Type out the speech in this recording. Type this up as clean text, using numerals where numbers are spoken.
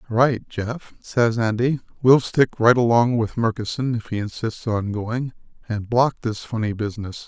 Right, Jeff, says Andy. We'll stick right along with Murchison if he insists on going, and block this funny business.